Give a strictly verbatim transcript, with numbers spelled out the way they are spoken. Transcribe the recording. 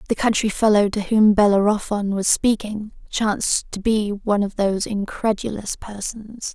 The country fellow to whom Bellerophon was speaking chanced to be one of those incredulous persons.